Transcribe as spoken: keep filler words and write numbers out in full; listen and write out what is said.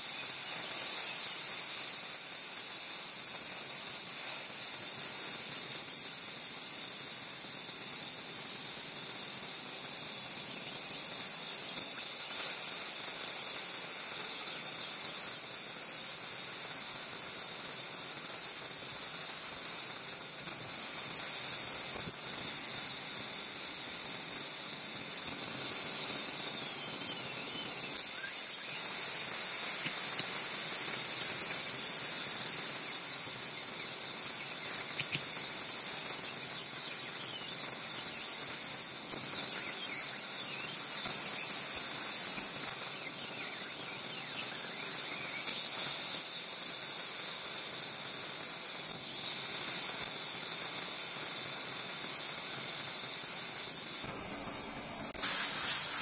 (no speech)